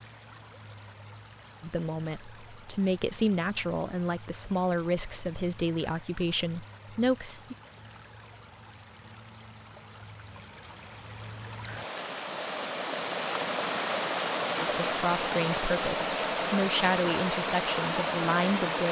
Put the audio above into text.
the moment, to make it seem natural and like the smaller risks of his daily occupation. Noakes. With cross-grained purpose, no shadowy intersections of the lines of